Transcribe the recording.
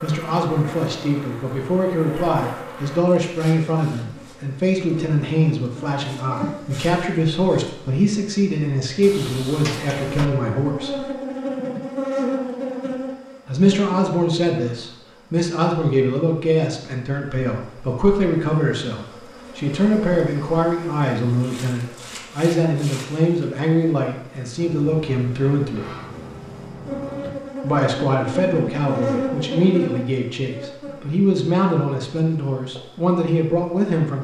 Mr. Osborne flushed deeply, but before he could reply, his daughter sprang in front of him and faced Lieutenant Haynes with flashing eye. "You captured his horse, but he succeeded in escaping to the woods after killing my horse." As Mr. Osborne said this, Miss Osborne gave a little gasp and turned pale, but quickly recovered herself. She turned a pair of inquiring eyes on the lieutenant, eyes that emitted flames of angry light and seemed to look him through and through. By a squad of federal cavalry, which immediately gave chase. But he was mounted on a splendid horse, one that he had brought with him from